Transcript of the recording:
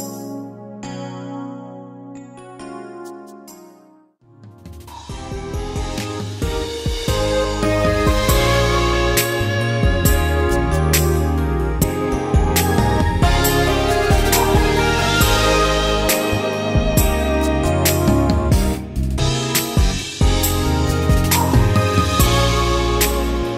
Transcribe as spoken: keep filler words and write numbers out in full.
(no speech)